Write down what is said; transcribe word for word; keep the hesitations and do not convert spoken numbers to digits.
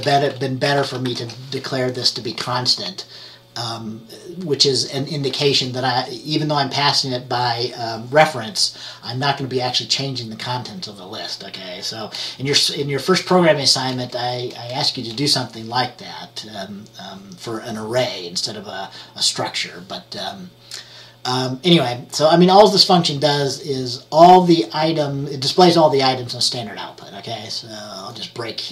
It been better for me to declare this to be constant, um, which is an indication that I, even though I'm passing it by um, reference, I'm not going to be actually changing the contents of the list. Okay, so in your in your first programming assignment, I, I ask you to do something like that um, um, for an array instead of a, a structure. But um, um, anyway, so I mean, all this function does is all the item, it displays all the items on standard output. Okay, so I'll just break